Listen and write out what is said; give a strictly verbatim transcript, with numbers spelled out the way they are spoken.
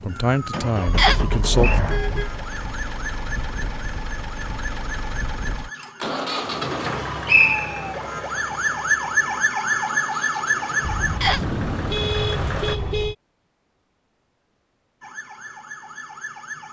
From time to time, he consults...